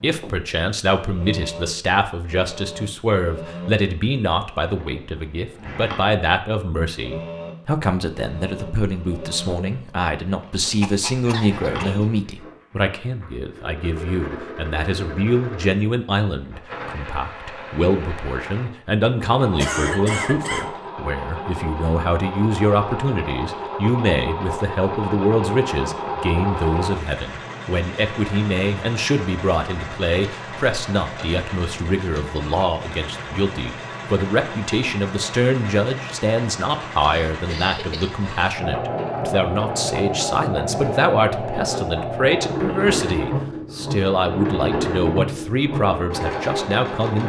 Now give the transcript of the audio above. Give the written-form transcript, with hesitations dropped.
If perchance thou permittest the staff of justice to swerve, let it be not by the weight of a gift, but by that of mercy. How comes it then that at the polling booth this morning I did not perceive a single Negro in the whole meeting? What I can give, I give you, and that is a real, genuine island, compact, well-proportioned, and uncommonly fertile and fruitful, where, if you know how to use your opportunities, you may, with the help of the world's riches, gain those of heaven. When equity may and should be brought into play, press not the utmost rigor of the law against the guilty, for the reputation of the stern judge stands not higher than that of the compassionate. Thou not sage silence, but thou art pestilent prey to perversity. Still I would like to know what 3 proverbs have just now come in